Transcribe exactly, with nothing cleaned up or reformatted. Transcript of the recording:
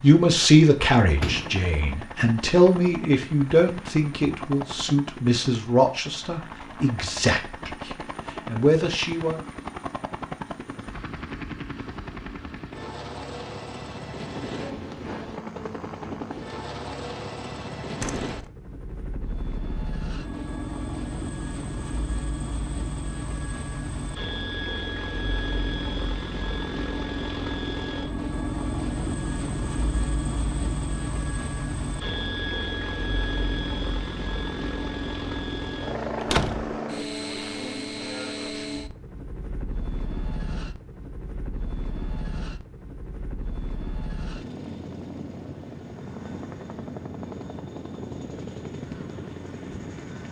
You must see the carriage, Jane, and tell me if you don't think it will suit Missus Rochester exactly, and whether she were...